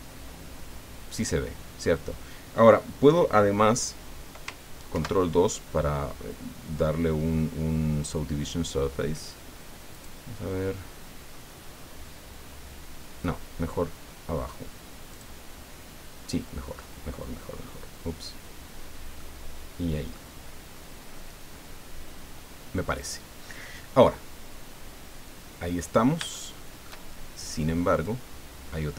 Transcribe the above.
Sí se ve, ¿cierto? Ahora, puedo además, control 2 para darle un subdivision surface. Vamos a ver. No, mejor abajo. Sí, mejor. Ups. Y ahí. Me parece. Ahora, ahí estamos. Sin embargo, hay otra